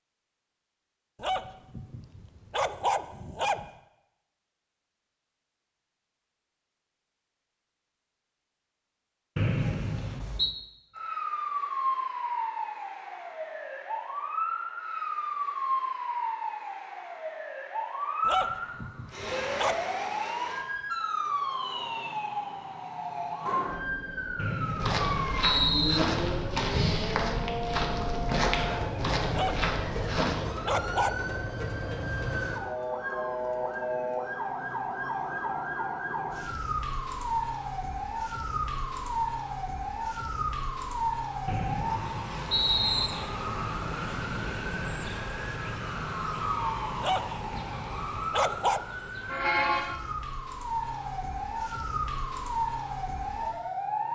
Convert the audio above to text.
(no speech)